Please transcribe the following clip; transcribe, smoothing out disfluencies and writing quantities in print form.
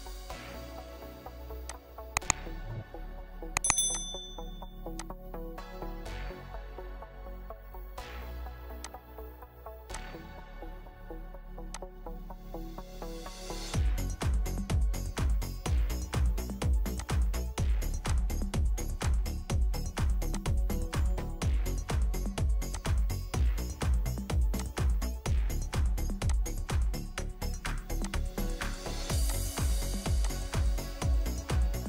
(no speech)